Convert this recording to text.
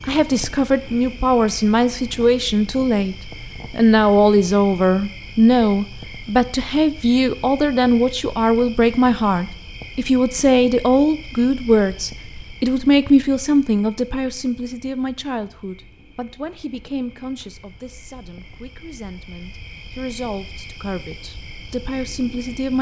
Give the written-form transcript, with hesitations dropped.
I have discovered new powers in my situation too late. And now all is over. No, but to have you other than what you are will break my heart. If you would say the old good words, it would make me feel something of the pure simplicity of my childhood. But when he became conscious of this sudden, quick resentment, he resolved to curb it. The pure simplicity of my